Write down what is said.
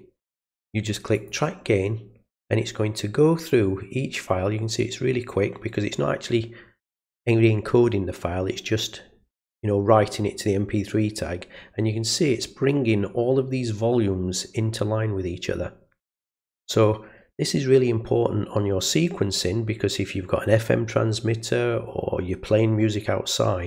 you just click track gain, and it's going to go through each file. You can see it's really quick because it's not actually encoding the file, it's just writing it to the MP3 tag, and you can see it's bringing all of these volumes into line with each other. So this is really important on your sequencing, because if you've got an FM transmitter or you're playing music outside,